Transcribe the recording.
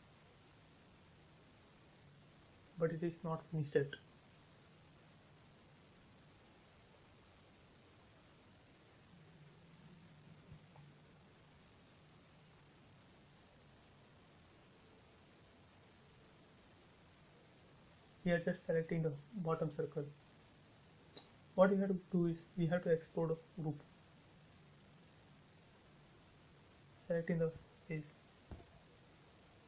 But it is not finished yet. We are just selecting the bottom circle. What we have to do is we have to export a group. Selecting the face.